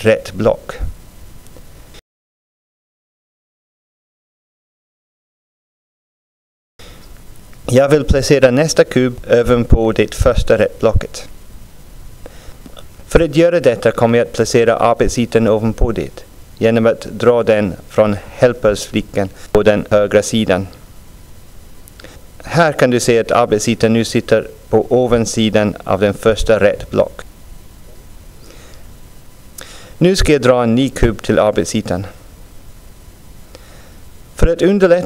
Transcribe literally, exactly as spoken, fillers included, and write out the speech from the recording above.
rätt block. Jag vill placera nästa kub ovanpå det första rätt blocket. För att göra detta kommer jag att placera arbetsytan ovanpå det genom att dra den från helpersfliken på den högra sidan. Här kan du se att arbetsytan nu sitter på ovansidan av den första rätt block. Nu ska jag dra en ny kub till arbetsytan. För att underlätta